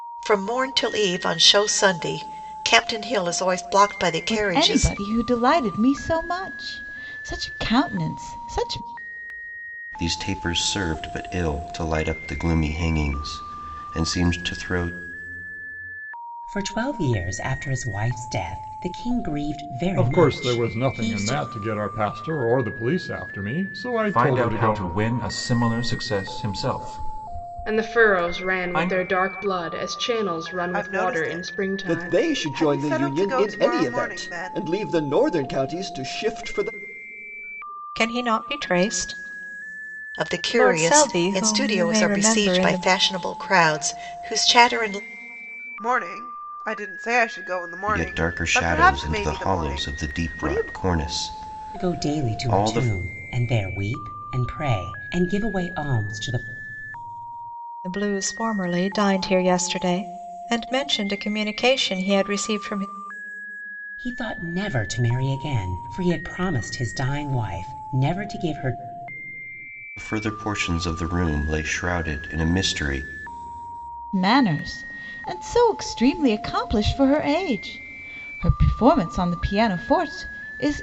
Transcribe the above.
From morn till eve on show Sunday Campden Hill is always blocked by the carriages. With anybody who delighted me so much. Such a countenance, such... These tapers served but ill to light up the gloomy hangings, and seemed to throw... For 12 years after his wife's death, the king grieved very much. Of course, there was nothing in that to get our pastor or the police after me, so I told her to how to win a similar success himself. And the furrows ran with their dark blood as channels run with water in springtime. That they should join the Union in any event, and leave the northern counties to shift for the... Can he not be traced? Of the curious, in studios are besieged by fashionable crowds, whose chatter and... Morning. I didn't say I should go in the morning. Yet darker shadows into the hollows of the deep rock cornice. Go daily to a tomb, and there weep and pray, and give away alms to the... The Blues formerly dined here yesterday, and mentioned a communication he had received from his... He thought never to marry again, for he had promised his dying wife never to give her... Further portions of the room lay shrouded in a mystery. Manners, and so extremely accomplished for her age. Her performance on the pianoforte is